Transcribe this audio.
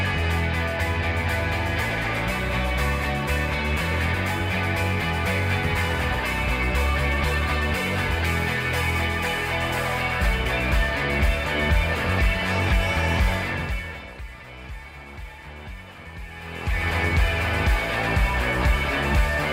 (no speech)